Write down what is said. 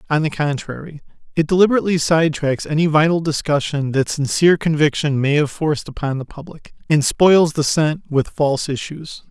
On the contrary, it deliberately sidetracks any vital discussion that sincere conviction may have forced upon the public, and spoils the scent with false issues.